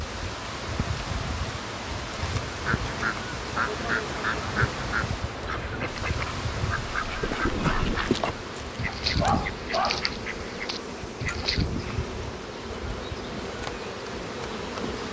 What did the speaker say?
(no speech)